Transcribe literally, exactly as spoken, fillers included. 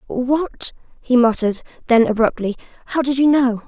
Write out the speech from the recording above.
What? He muttered, then abruptly, How did you know?